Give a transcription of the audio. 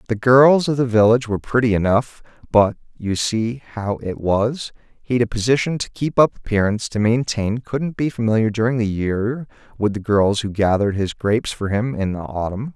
The girls of the village were pretty enough, but you see how it was. He'd a position to keep up appearance to maintain, couldn't be familiar during the year with the girls who gathered his grapes for him in the autumn.